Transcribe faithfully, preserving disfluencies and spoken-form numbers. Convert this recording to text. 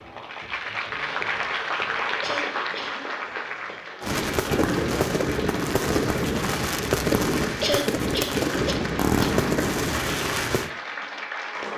(no speech)